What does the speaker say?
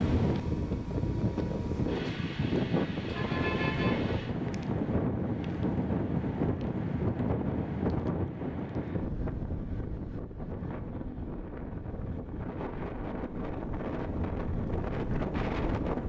(no speech)